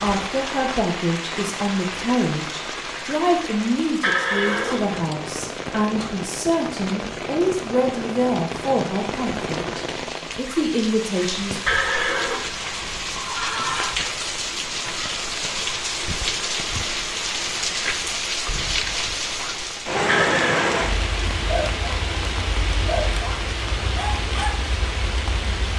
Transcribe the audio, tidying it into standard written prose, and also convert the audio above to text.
After her baggage is on the carriage, drive immediately to the house and be certain all is ready there for her comfort. If the invitations